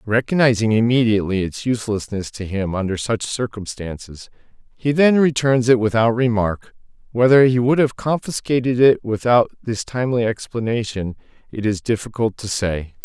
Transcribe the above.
recognizing immediately its uselessness to him under such circumstances. He then returns it without remark. Whether he would have confiscated it without this timely explanation, it is difficult to say.